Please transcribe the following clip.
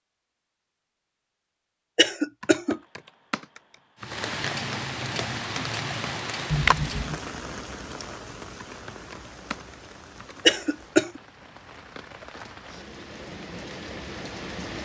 (no speech)